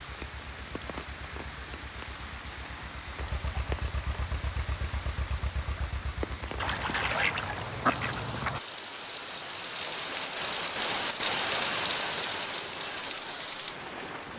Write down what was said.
(no speech)